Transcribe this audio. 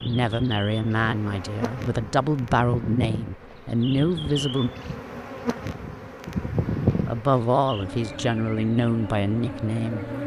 Never marry a man, my dear, with a double-barreled name and no visible... Above all, if he's generally known by a nickname.